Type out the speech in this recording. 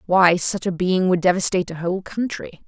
Why such a being would devastate a whole country.